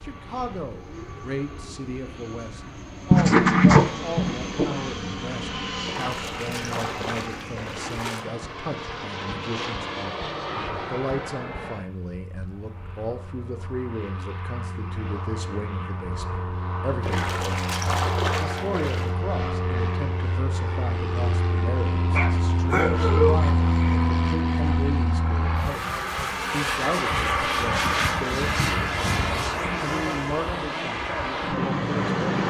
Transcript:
Chicago, great city of the West. All that power and rest, outgoing like magic from the sun, as touched by the magician's art. The lights on finally, and looked all through the 3 rooms that constituted this wing of the basement. Everything was going. The story of the cross, in an attempt to versify the gospel narratives, is a strange survival of the Cape Baby School of Hope. These guided spirits, and remarkable